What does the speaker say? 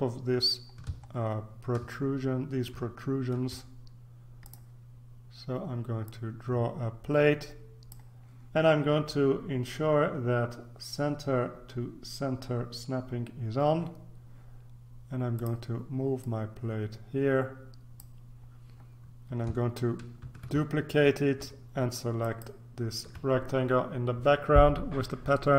of this these protrusions. So I'm going to draw a plate, and I'm going to ensure that center to center snapping is on, and I'm going to move my plate here, and I'm going to duplicate it and select this rectangle in the background with the pattern.